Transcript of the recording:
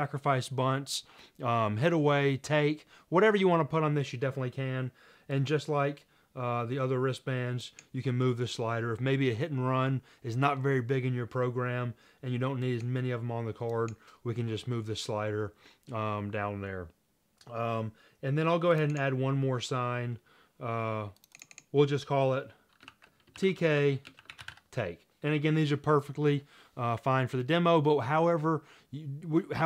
sacrifice bunts, hit away, take, whatever you want to put on this, you definitely can. And just like the other wristbands, you can move the slider. If maybe a hit and run is not very big in your program and you don't need as many of them on the card, we can just move the slider down there. And then I'll go ahead and add one more sign. We'll just call it TK Take. And again, these are perfectly fine for the demo, but however